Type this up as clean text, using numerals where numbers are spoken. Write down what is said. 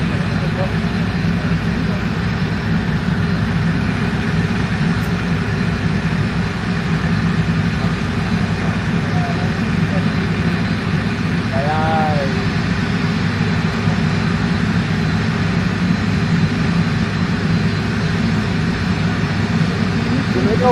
(no speech)